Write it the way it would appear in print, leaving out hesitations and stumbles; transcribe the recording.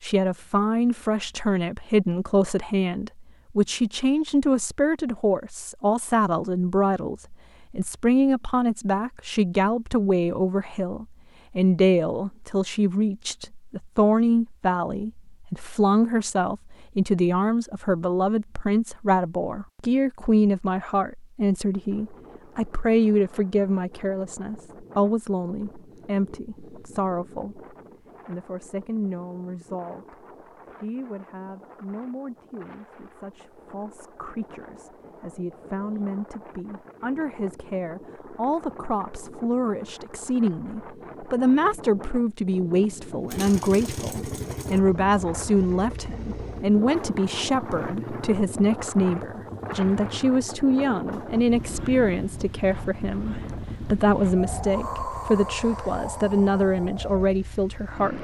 She had a fine, fresh turnip hidden close at hand, which she changed into a spirited horse, all saddled and bridled, and springing upon its back, she galloped away over hill and dale till she reached the thorny valley, and flung herself into the arms of her beloved Prince Ratibor. "Dear Queen of my heart," answered he, "I pray you to forgive my carelessness. Always lonely, empty, sorrowful." And the forsaken gnome resolved he would have no more dealings with such false creatures as he had found men to be. Under his care, all the crops flourished exceedingly, but the master proved to be wasteful and ungrateful, and Rubezahl soon left him and went to be shepherd to his next neighbor. That she was too young and inexperienced to care for him, but that was a mistake, for the truth was that another image already filled her heart.